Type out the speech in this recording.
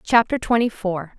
Chapter 24.